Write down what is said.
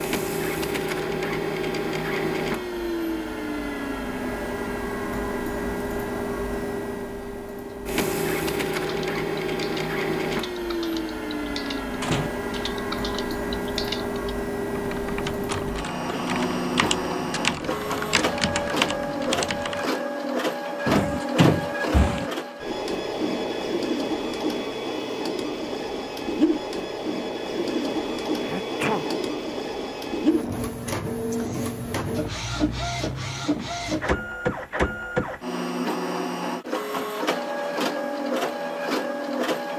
(no speech)